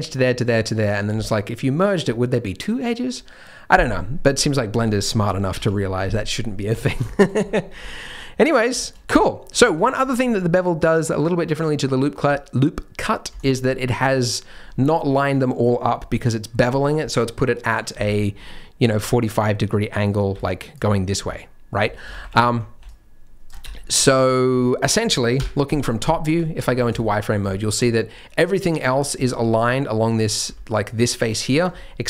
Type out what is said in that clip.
to there to there to there, and then it's like, if you merged it, would there be 2 edges? I don't know, but it seems like Blender's smart enough to realize that shouldn't be a thing. Anyways, cool. So one other thing that the bevel does a little bit differently to the loop cut is that it has not lined them all up because it's beveling it, so it's put it at a 45-degree angle, like going this way, right? So essentially, looking from top view, if I go into wireframe mode, you'll see that everything else is aligned along this, like this face here,